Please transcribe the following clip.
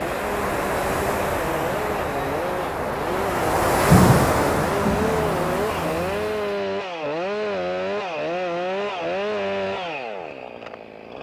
(no speech)